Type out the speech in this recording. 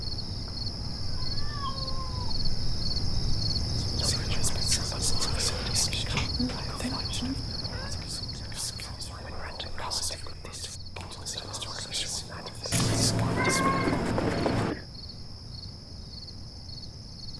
(no speech)